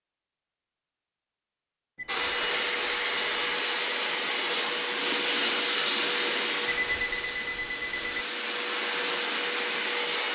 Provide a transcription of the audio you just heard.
(no speech)